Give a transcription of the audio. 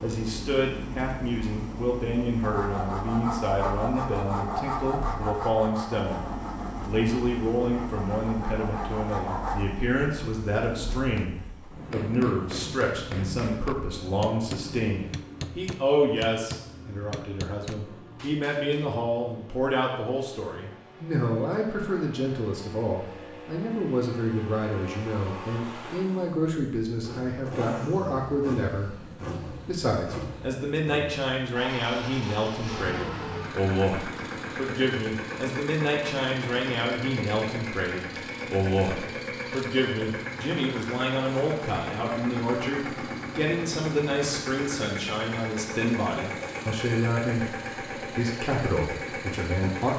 As he stood, half musing, Will Banion heard, on the ravine side around the bend, the tinkle of a falling stone, lazily rolling from one impediment to another. The appearance was that of strain, of nerves stretched in some purpose long sustained. Oh yes, interrupted her husband. He met me in the hall and poured out the whole story. No, I prefer the gentlest of all. I never was a very good rider, as you know, and in my grocery business I have got more awkward than ever. Besides... As the midnight chimes rang out, he knelt and prayed. Oh Lord, forgive me. As the midnight chimes rang out, he knelt and prayed. Oh Lord, forgive me. Jimmy was lying on an old cot out in the orchard, getting some of the nice spring sunshine on his thin body. I'll show you laughing is capital, which a man ought